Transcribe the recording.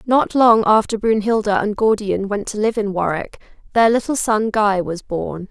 Not long after Brunhilde and Gordian went to live in Warwick, their little son Guy was born.